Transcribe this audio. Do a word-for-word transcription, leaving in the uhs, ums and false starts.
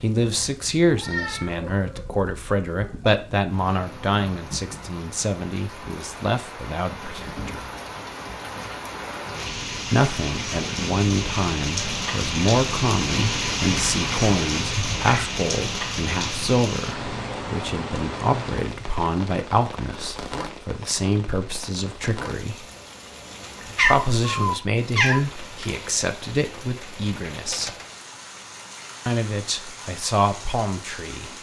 He lived six years in this manner at the court of Frederick, but that monarch dying in sixteen seventy, he was left without a protector. Nothing at one time was more common than to see coins, half gold and half silver, which had been operated upon by alchemists for the same purposes of trickery. The proposition was made to him, he accepted it with eagerness. Behind of it, I saw a palm tree,